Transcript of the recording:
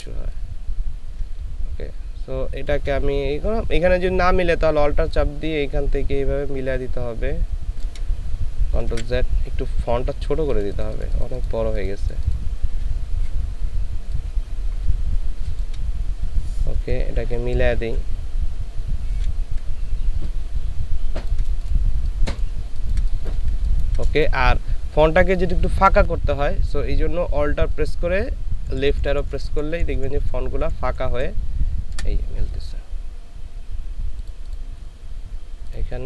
ওকে, so এটাকে আমি এখানে যদি না মিলে তাহলে অল্টার চাপ দিয়ে এখান থেকে এইভাবে মিলিয়ে দিতে হবে, কন্ট্রোল জেড। একটু ফন্টটা ছোট করে দিতে হবে, অনেক বড় হয়ে গেছে। ওকে, এটাকে মিলিয়ে দিই। ওকে, আর ফন্টটাকে যদি একটু ফাঁকা করতে হয়, সো এই জন্য অল্টার প্রেস করে লেফট অ্যারো প্রেস করলেই দেখবেন যে ফন্টগুলো ফাঁকা হয়ে এই মিলতেছে। এখানে